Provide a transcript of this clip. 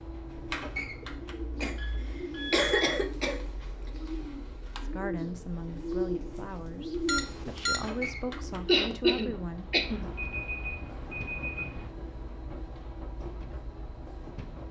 Miss Gardens among the brilliant flowers, but she always spoke softly to everyone.